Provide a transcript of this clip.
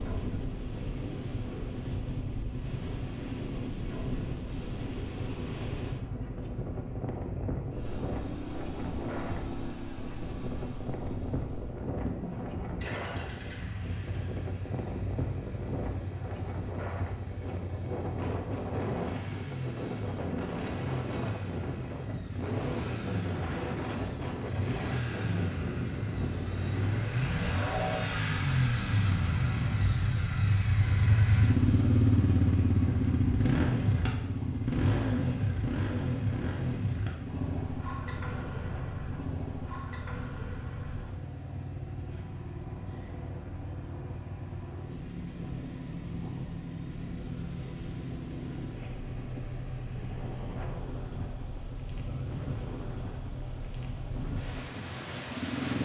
(no speech)